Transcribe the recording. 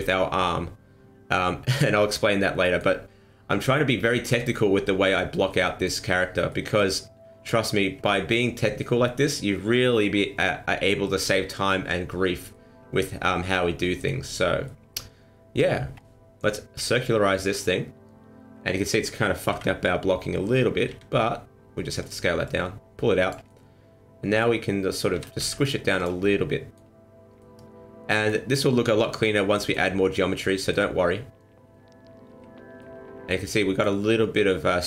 our arm. And I'll explain that later, but I'm trying to be very technical with the way I block out this character, because trust me, by being technical like this, you really are able to save time and grief with how we do things. So yeah, let's circularize this thing. And you can see it's kind of fucked up our blocking a little bit, but we just have to scale that down, pull it out. And now we can just sort of just squish it down a little bit. And this will look a lot cleaner once we add more geometry, so don't worry. And you can see we got a little bit of